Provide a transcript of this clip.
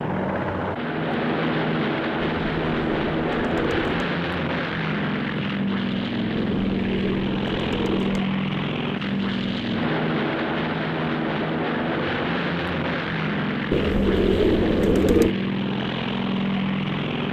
(no speech)